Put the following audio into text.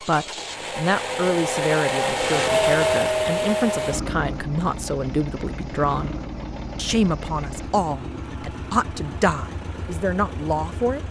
But in that early severity of the Puritan character, an inference of this kind could not so indubitably be drawn. Shame upon us all, and ought to die. Is there not law for it?